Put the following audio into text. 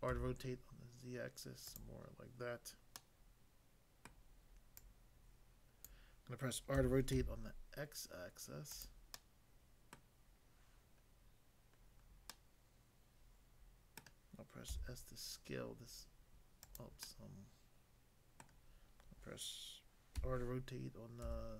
or to rotate on the z-axis, more like that. I'm going to press R to rotate on the x-axis. I'll press S to scale this up some. I'll press R to rotate on the